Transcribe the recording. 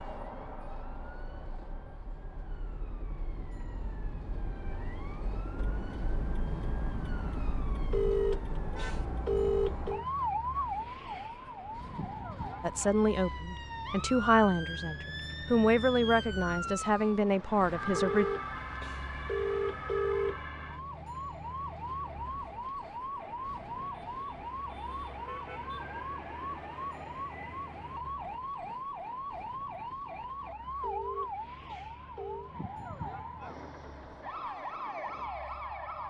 That suddenly opened, and 2 Highlanders entered, whom Waverley recognized as having been a part of his original.